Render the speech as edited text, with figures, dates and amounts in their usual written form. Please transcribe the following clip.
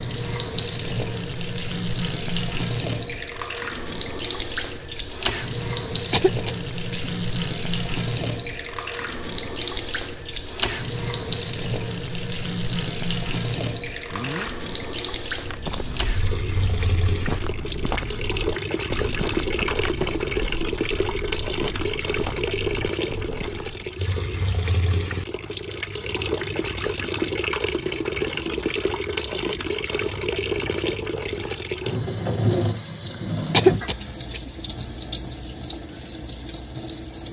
(no speech)